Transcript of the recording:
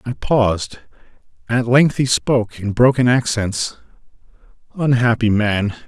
I paused. At length he spoke, in broken accents. "Unhappy man,